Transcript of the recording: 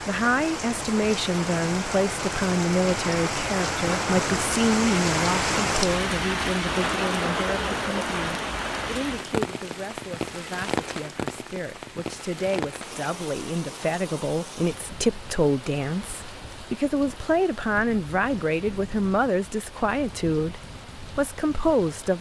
The high estimation then placed upon the military character might be seen in the loss report of each individual member of the company. It indicated the restless vivacity of her spirit, which today was doubly indefatigable in its tiptoe dance, because it was played upon and vibrated with her mother's disquietude, was composed of